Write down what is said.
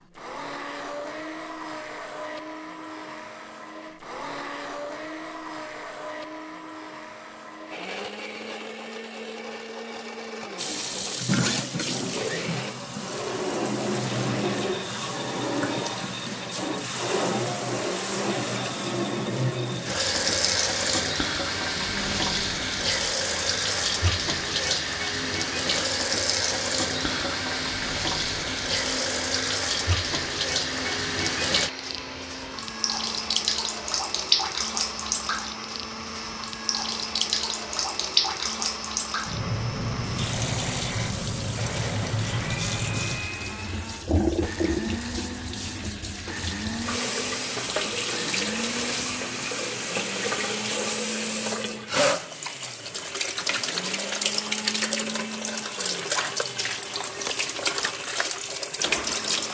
(no speech)